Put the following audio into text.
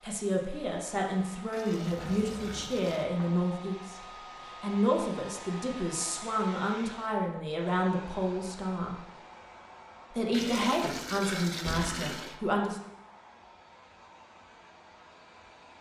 Cassiopeia sat enthroned in her beautiful chair in the northeast, and north of us the dippers swung untiringly around the pole star. "Then eat the hay," answered his master, who understood.